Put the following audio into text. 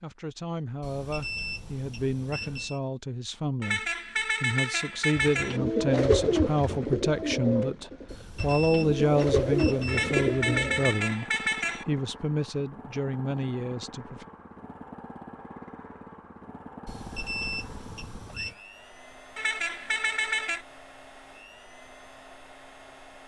After a time, however, he had been reconciled to his family and had succeeded in obtaining such powerful protection that, while all the jails of England were filled with his brethren, he was permitted during many years to